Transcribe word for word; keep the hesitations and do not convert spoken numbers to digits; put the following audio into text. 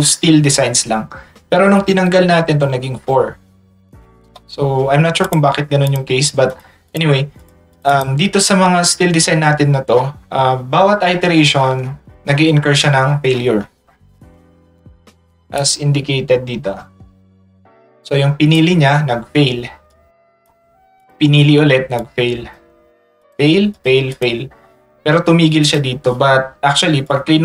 steel designs lang. Pero nung tinanggal natin to naging four. So, I'm not sure kung bakit ganun yung case. But anyway, um, dito sa mga steel design natin na to, uh, bawat iteration, nag-i-incur siya ng failure. As indicated dito. So, yung pinili niya, nag-fail. Pinili ulit, nag-fail. Fail, fail, fail. Pero tumigil siya dito. But actually, pag